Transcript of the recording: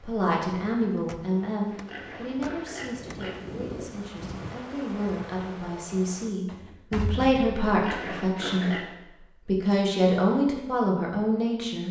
Polite and amiable M.M., but he never ceased to take grievous interest in every word uttered by C.C., who played her part to perfection, because she had only to follow her own nature.